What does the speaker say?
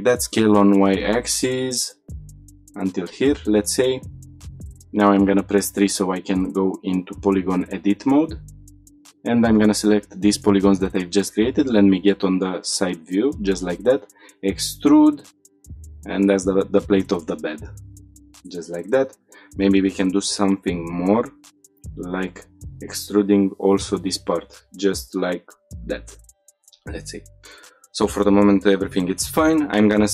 that scale on y-axis until here, let's say. Now I'm gonna press 3 so I can go into polygon edit mode. And I'm gonna select these polygons that I've just created. Let me get on the side view, just like that. Extrude, and that's the plate of the bed. Just like that. Maybe we can do something more, like extruding also this part, just like that, let's say. So for the moment everything is fine. I'm gonna